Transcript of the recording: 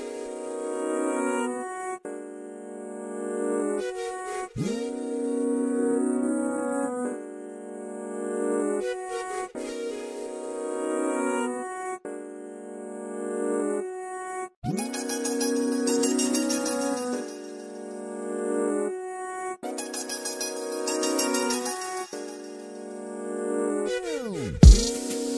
(no speech)